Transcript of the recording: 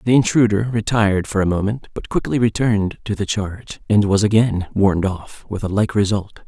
The intruder retired for a moment, but quickly returned to the charge and was again warned off with a like result.